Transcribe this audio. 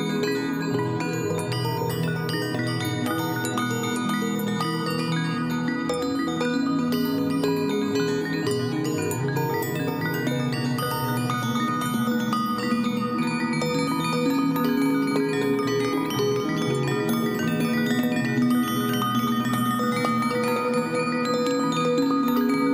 (no speech)